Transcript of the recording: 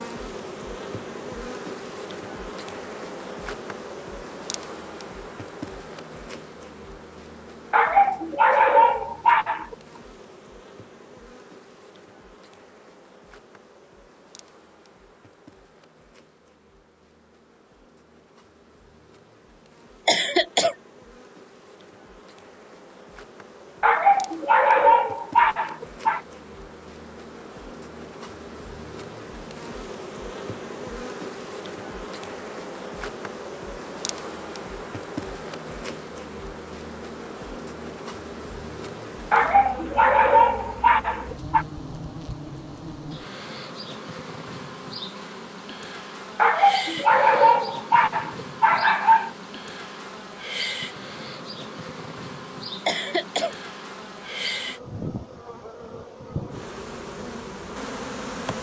(no speech)